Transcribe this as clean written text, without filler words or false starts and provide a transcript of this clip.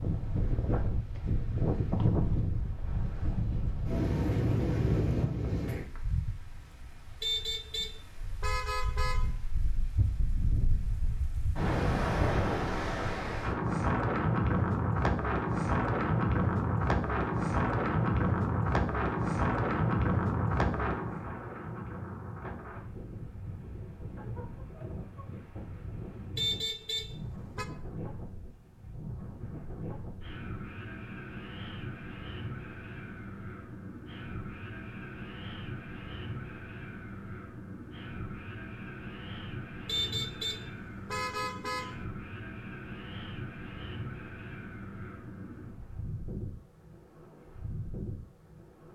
(no speech)